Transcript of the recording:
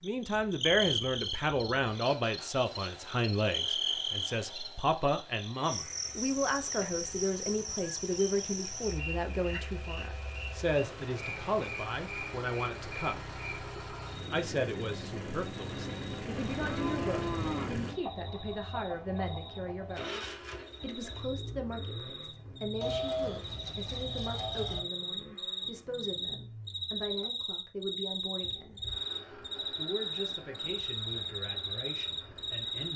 Meantime, the bear has learned to paddle around all by itself on its hind legs and says Papa and Mama. We will ask our host if there is any place where the river can be forded without going too far up. Says it is to call it by when I want it to come. I said it was superfluous. If you do not do your work, then keep that to pay the hire of the men that carry your boat. It was close to the marketplace, and there she would, as soon as the market opened in the morning, dispose of them, and by 9 o'clock they would be on board again. The word justification moved her admiration, and